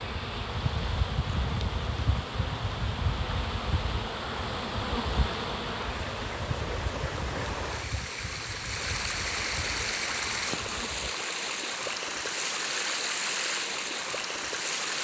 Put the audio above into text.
(no speech)